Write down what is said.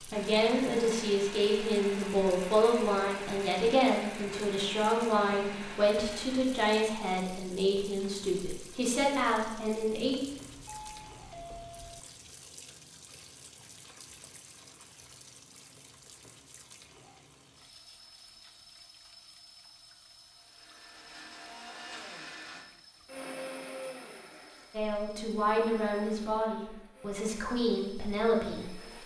Again Odysseus gave him the bowl full of wine, and yet again, until the strong wine went to the giant's head and made him stupid. He set out, and in 8 sailed to widen around his body was his queen Penelope.